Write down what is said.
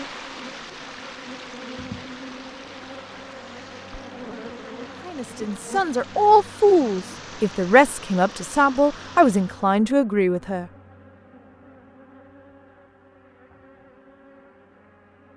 Kynaston's sons are all fools. If the rest came up to sample, I was inclined to agree with her.